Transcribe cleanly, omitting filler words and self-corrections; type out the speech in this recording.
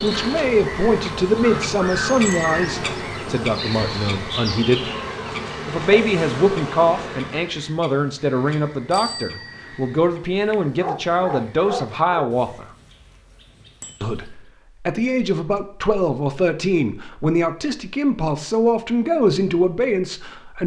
which may have pointed to the midsummer sunrise, said Dr. Martineau, unheeded. If a baby has whooping cough, an anxious mother, instead of ringing up the doctor, will go to the piano and give the child a dose of Hiawatha. At the age of about 12 or 13, when the artistic impulse so often goes into abeyance,